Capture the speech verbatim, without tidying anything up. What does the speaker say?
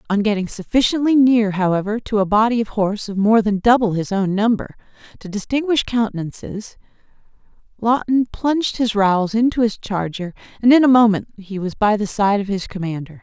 On getting sufficiently near, however, to a body of horse of more than double his own number, to distinguish countenances, Lawton plunged his rowels into his charger, and in a moment he was by the side of his commander.